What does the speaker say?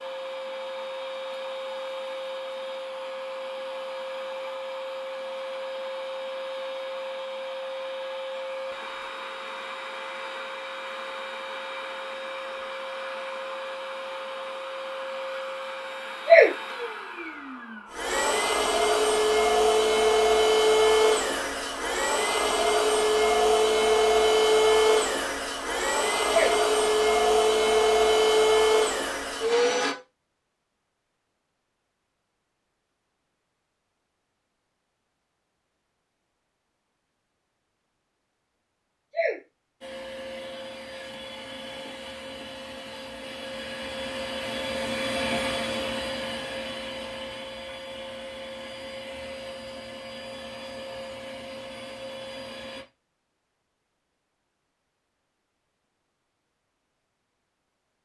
(no speech)